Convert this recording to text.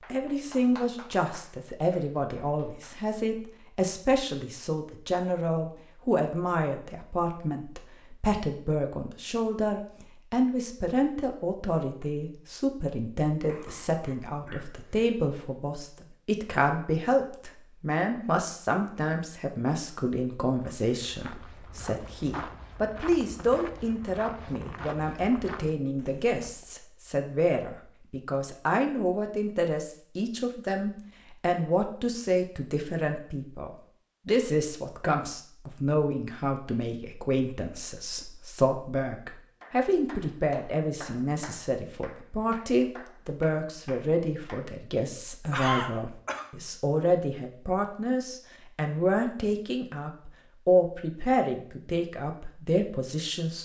Everything was just as everybody always has it, especially so the general, who admired the apartment, patted Berg on the shoulder, and with parental authority superintended the setting out of the table for Boston. It can't be helped. Men must sometimes have masculine conversation, said he. But please don't interrupt me when I'm entertaining the guests, said Vera, because I know what interests each of them and what to say to different people. This is what comes of knowing how to make acquaintances, thought Berg. Having prepared everything necessary for the party, the Bergs were ready for their guests' arrival. They already had partners and were taking up or preparing to take up their positions